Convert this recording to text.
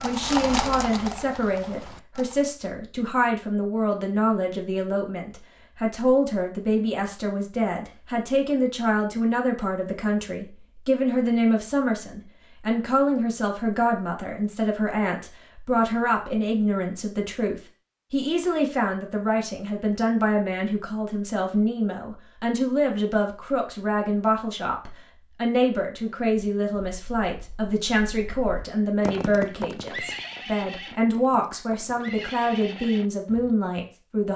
When she and Clara had separated, her sister, to hide from the world the knowledge of the elopement, had told her the baby Esther was dead, had taken the child to another part of the country, given her the name of Summerson, and calling herself her godmother instead of her aunt, brought her up in ignorance of the truth. He easily found that the writing had been done by a man who called himself Nemo, and who lived above Crook's rag and bottle shop, a neighbour to crazy little Miss Flite, of the Chancery Court and the many bird cages, bed, and walks where some beclouded beams of moonlight through the